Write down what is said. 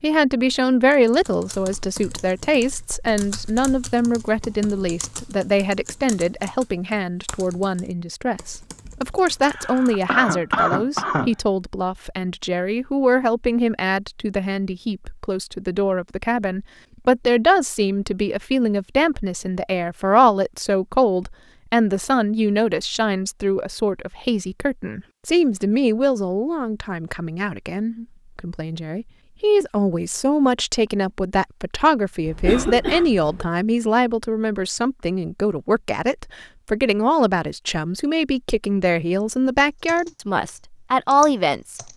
He had to be shown very little so as to suit their tastes, and none of them regretted in the least that they had extended a helping hand toward one in distress. "Of course that's only a hazard, fellows," he told Bluff and Jerry, who were helping him add to the handy heap close to the door of the cabin. "But there does seem to be a feeling of dampness in the air for all it's so cold, and the sun, you notice, shines through a sort of hazy curtain." "Seems to me Will's a long time coming out again," complained Jerry. "He's always so much taken up with that photography of his that any old time he's liable to remember something and go to work at it, forgetting all about his chums who may be kicking their heels in the backyard." "Must, at all events,